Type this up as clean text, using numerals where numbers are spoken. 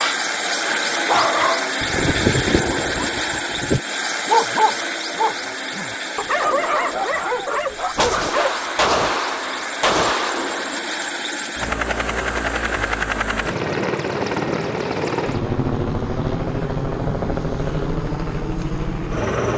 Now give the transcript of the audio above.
(no speech)